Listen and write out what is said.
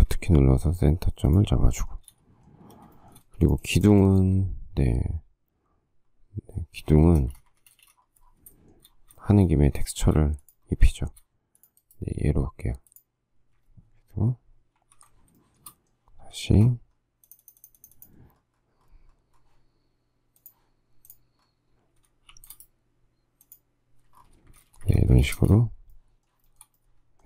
Shift 키 눌러서 센터점을 잡아주고, 그리고 기둥은 기둥은 하는 김에 텍스처를 입히죠. 얘로 할게요. 그리고 다시 이런 식으로